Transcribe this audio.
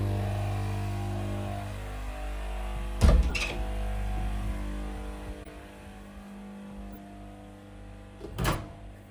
(no speech)